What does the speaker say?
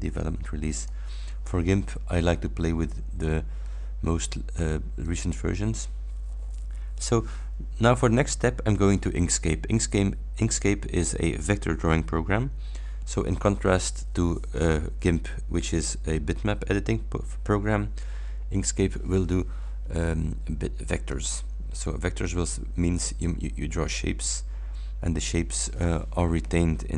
development release. For GIMP, I like to play with the most recent versions. So now for the next step, I'm going to Inkscape. Inkscape is a vector drawing program. So in contrast to GIMP, which is a bitmap editing program, Inkscape will do vectors. So vectors means you draw shapes, and the shapes are retained